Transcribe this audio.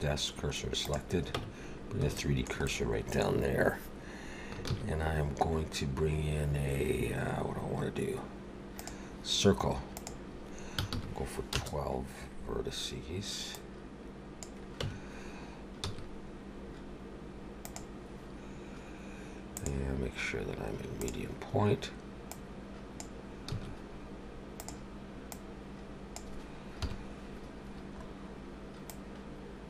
desk, cursor selected. Bring a 3D cursor right down there. And I am going to bring in a, what do I want to do? Circle. Go for 12 vertices. And make sure that I'm in median point.